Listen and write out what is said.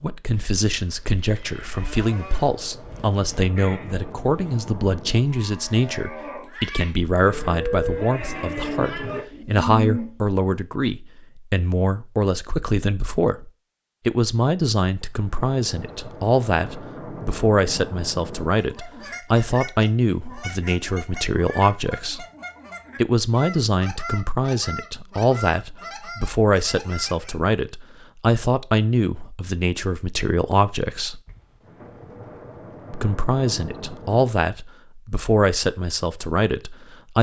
What can physicians conjecture from feeling the pulse, unless they know that according as the blood changes its nature, it can be rarefied by the warmth of the heart in a higher or lower degree, and more or less quickly than before? It was my design to comprise in it all that, before I set myself to write it, I thought I knew of the nature of material objects. It was my design to comprise in it all that, before I set myself to write it, I thought I knew of the nature of material objects. Comprise in it all that, before I set myself to write it,